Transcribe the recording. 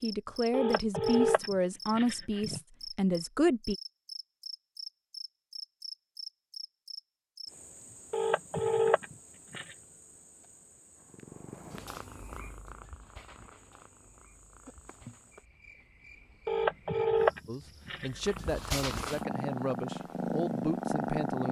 He declared that his beasts were as honest beasts and as good beasts. And shipped that ton of second-hand rubbish, old boots and pantaloons.